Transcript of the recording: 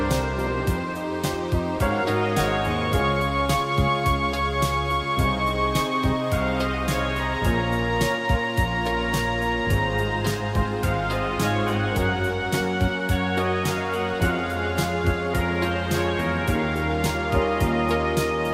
(no speech)